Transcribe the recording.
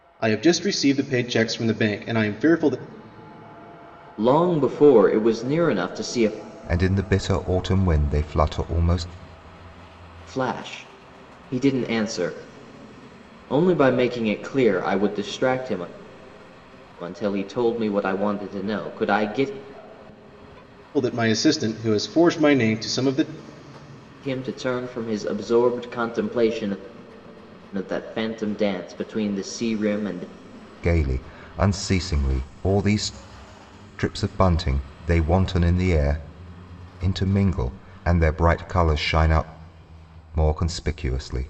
I have just received the paid checks from the bank, and I am fearful that... Long before it was near enough to see a... And in the bitter autumn wind they flutter almost... Flash. He didn't answer. Only by making it clear I would distract him until he told me what I wanted to know. Could I get... that my assistant, who has forged my name to some of the... him to turn from his absorbed contemplation of that phantom dance between the sea rim and... Gaily, unceasingly, all these strips of bunting, they wanton in the air, intermingle, and their bright colours shine out more conspicuously.